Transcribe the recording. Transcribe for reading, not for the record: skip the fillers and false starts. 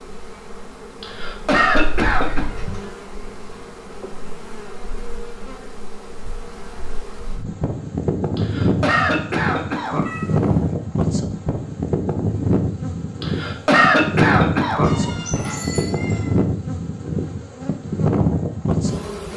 What's up?